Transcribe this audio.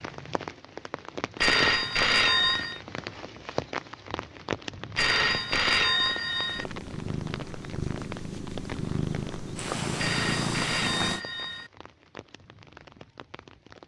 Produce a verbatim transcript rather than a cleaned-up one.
(no speech)